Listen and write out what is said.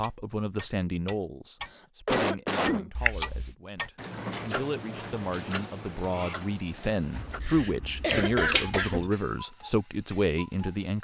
top of one of the sandy knolls, spreading and growing taller as it went, until it reached the margin of the broad, reedy fen, through which the nearest of the little rivers soaked its way into the Ancre.